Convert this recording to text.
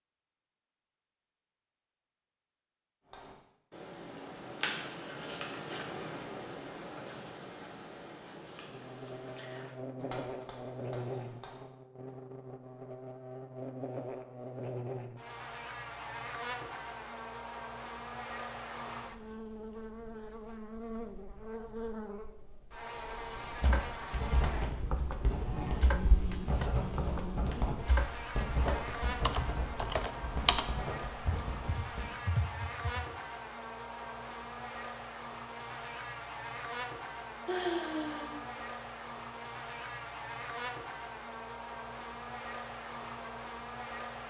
(no speech)